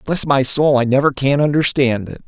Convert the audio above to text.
Bless my soul, I never can understand it.